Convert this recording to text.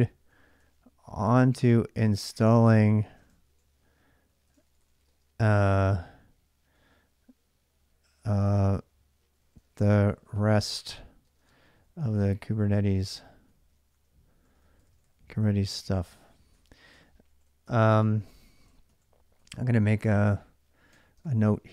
On to installing the rest of the Kubernetes stuff. I'm going to make a note